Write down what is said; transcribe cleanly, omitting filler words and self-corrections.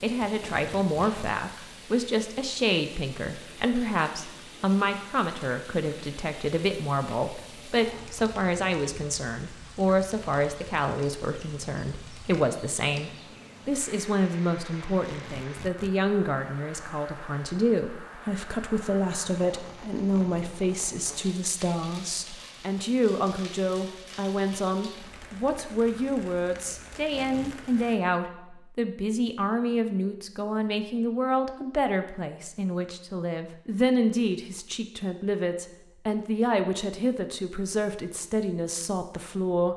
It had a trifle more fat, was just a shade pinker, and perhaps a micrometer could have detected a bit more bulk, but so far as I was concerned, or so far as the calories were concerned, it was the same. This is one of the most important things that the young gardener is called upon to do. I've cut with the last of it, and now my face is to the stars. And you, Uncle Joe, I went on, what were your words? Day in and day out, the busy army of newts go on making the world a better place in which to live. Then indeed his cheek turned livid, and the eye which had hitherto preserved its steadiness sought the floor.